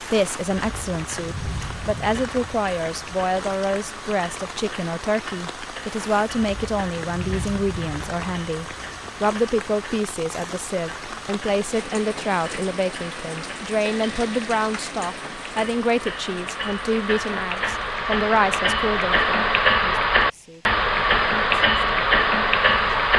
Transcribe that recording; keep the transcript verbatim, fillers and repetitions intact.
This is an excellent soup, but as it requires boiled or roast breast of chicken or turkey, it is well to make it only when these ingredients are handy. Rub the pickled pieces at the sieve and place it and the trout in a baking tin. Drain and put the brown stock, adding grated cheese and two beaten eggs. When the rice has cooled a little,